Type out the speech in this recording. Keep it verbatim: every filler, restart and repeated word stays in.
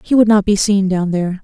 he would not be seen down there.